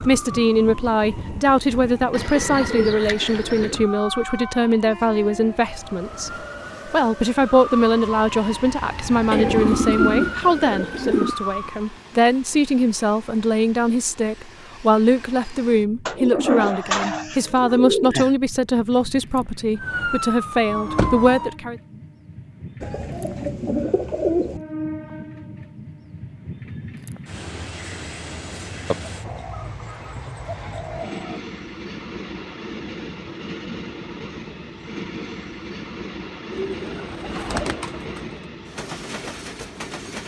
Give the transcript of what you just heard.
Mr. Dean, in reply, doubted whether that was precisely the relation between the two mills which would determine their value as investments. "Well, but if I bought the mill and allowed your husband to act as my manager in the same way, how then?" said Mr. Wakeham. Then, seating himself and laying down his stick, while Luke left the room, he looked around again. His father must not only be said to have lost his property, but to have failed. The word that carried...